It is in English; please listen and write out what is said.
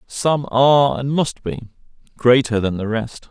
Some are and must be greater than the rest.